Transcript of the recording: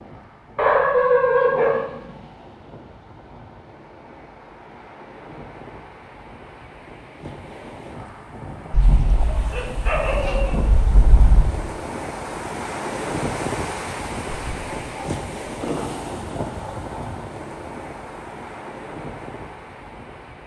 (no speech)